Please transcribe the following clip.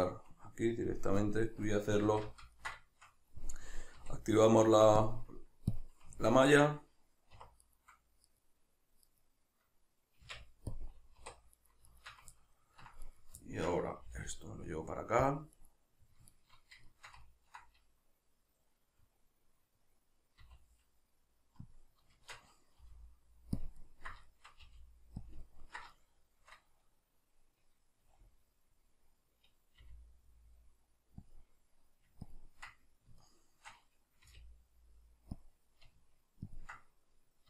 aquí directamente. Voy a hacerlo. Activamos la malla. Y ahora esto lo llevo para acá.